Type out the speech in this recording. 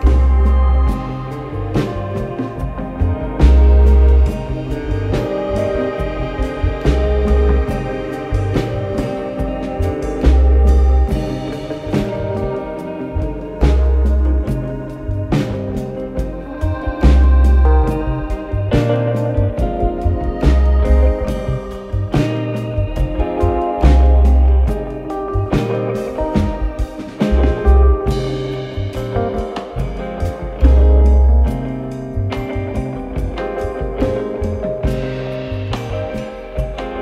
(no speech)